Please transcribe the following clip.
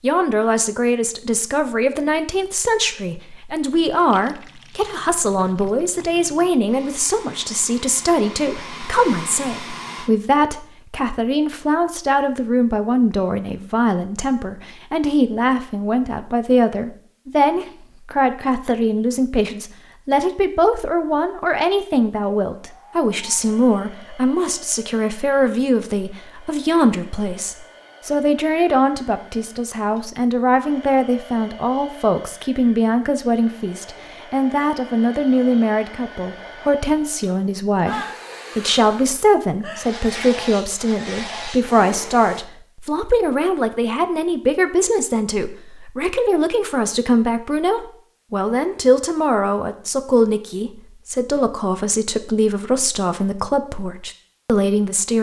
Yonder lies the greatest discovery of the 19th century, and we are... Get a hustle on, boys, the day is waning, and with so much to see, to study, to... Come, I say. With that, Catherine flounced out of the room by one door in a violent temper, and he, laughing, went out by the other. Then, cried Catherine, losing patience, let it be both or one or anything thou wilt. I wish to see more. I must secure a fairer view of yonder place. So they journeyed on to Baptista's house, and arriving there they found all folks keeping Bianca's wedding feast, and that of another newly married couple, Hortensio and his wife. It shall be 7, said Petruchio obstinately, before I start. Flopping around like they hadn't any bigger business than to. Reckon they're looking for us to come back, Bruno? Well then, till tomorrow at Sokolniki, said Dolokhov as he took leave of Rostov in the club porch, relating the steering